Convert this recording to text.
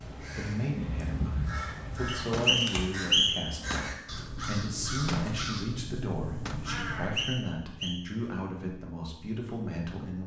The maidenhair put Zora and Weary at the castle, and as soon as she reached the door she cracked her nut and drew out of it the most beautiful mantle in the